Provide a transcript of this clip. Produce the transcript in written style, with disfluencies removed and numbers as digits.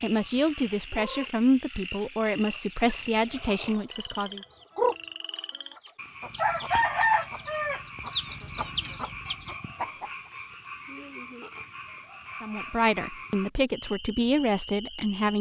It must yield to this pressure from the people, or it must suppress the agitation which was causing. Somewhat brighter. The pickets were to be arrested and having